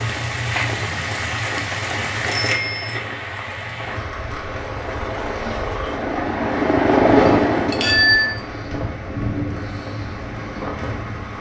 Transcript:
(no speech)